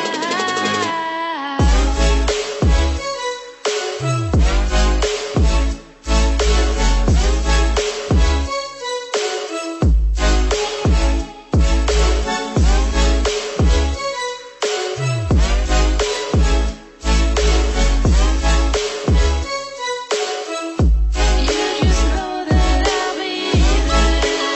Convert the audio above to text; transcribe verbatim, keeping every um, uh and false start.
(no speech)